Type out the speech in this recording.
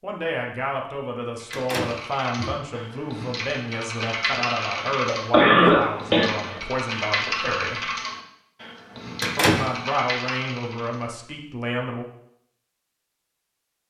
One day I galloped over to the store with a fine bunch of blue verbenias that I cut out of a herd of wildflowers over on the Poison Dog area. I put my bridle rein over a mesquite limb and